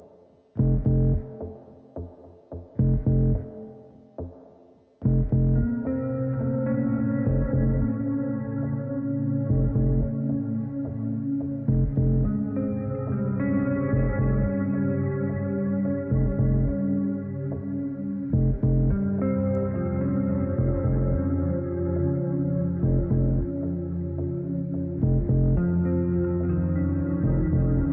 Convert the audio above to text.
(no speech)